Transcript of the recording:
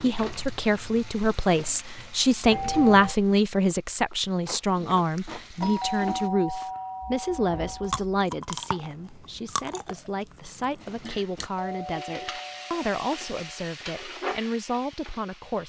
He helped her carefully to her place. She thanked him laughingly for his exceptionally strong arm, and he turned to Ruth. Mrs. Levis was delighted to see him. She said it was like the sight of a cable car in a desert. Father also observed it, and resolved upon a course